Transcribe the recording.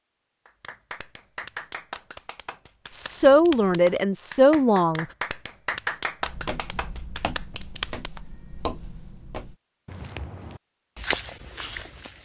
So learned and so long.